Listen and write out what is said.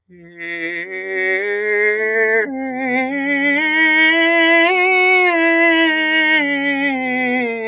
(no speech)